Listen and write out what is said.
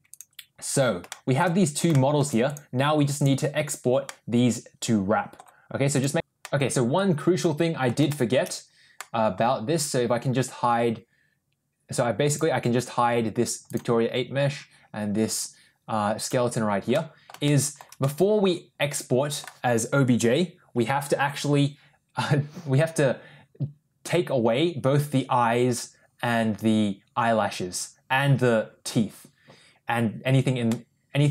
So we have these two models here. Now we just need to export these to wrap. Okay, so so one crucial thing I did forget about this. So if I can just hide, I can just hide this Victoria 8 mesh and this skeleton right here, is before we export as OBJ, we have to actually, take away both the eyes and the eyelashes and the teeth and anything